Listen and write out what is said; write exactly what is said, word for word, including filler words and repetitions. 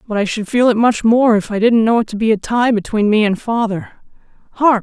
But I should feel it much more if I didn't know it to be a tie between me and father. Hark!